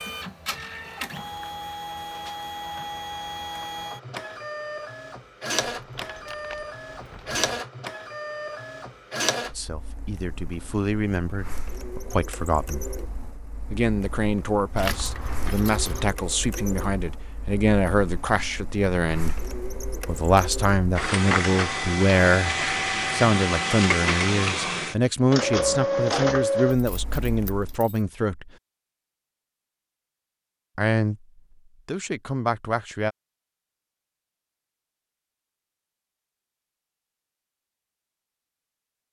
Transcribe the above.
Itself, either to be fully remembered or quite forgotten. Again the crane tore past, the massive tackle sweeping behind it, and again I heard the crash at the other end. For the last time, that formidable beware sounded like thunder in her ears. The next moment she had snapped with her fingers the ribbon that was cutting into her throbbing throat. And though she had come back to actuality,